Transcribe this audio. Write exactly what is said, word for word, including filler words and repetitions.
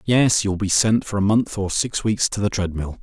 Yes, you'll be sent for a month or six weeks to the treadmill.